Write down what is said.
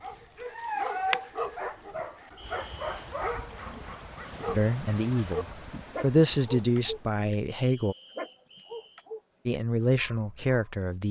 and the evil. For this is deduced by Hegel and relational character of